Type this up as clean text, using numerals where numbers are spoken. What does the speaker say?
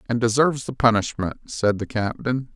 and deserves the punishment," said the captain.